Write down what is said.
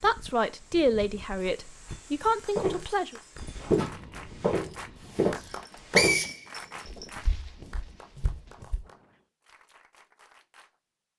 That's right, dear Lady Harriet. You can't think what a pleasure.